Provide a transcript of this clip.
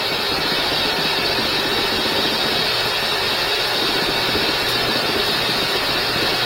(no speech)